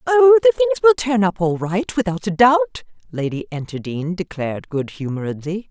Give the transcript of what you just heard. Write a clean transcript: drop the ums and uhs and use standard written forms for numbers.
"Oh, the things will turn up all right, without a doubt," Lady Enterdean declared good-humouredly.